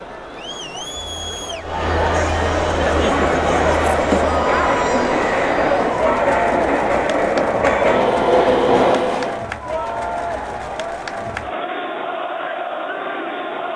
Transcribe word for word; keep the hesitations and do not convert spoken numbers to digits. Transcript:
(no speech)